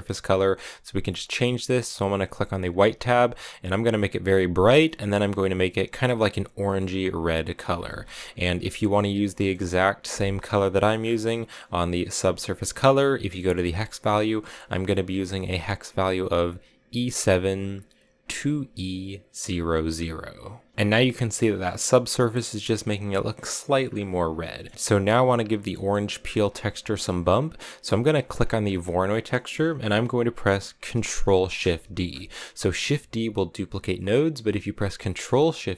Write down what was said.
surface color. So we can just change this. So I'm going to click on the white tab and I'm going to make it very bright, and then I'm going to make it kind of like an orangey red color. And if you want to use the exact same color that I'm using on the subsurface color, if you go to the hex value, I'm going to be using a hex value of E7-2E00. And now you can see that that subsurface is just making it look slightly more red. So now I want to give the orange peel texture some bump. So I'm going to click on the Voronoi texture and I'm going to press Ctrl-Shift-D. So Shift-D will duplicate nodes, but if you press Ctrl-Shift-D,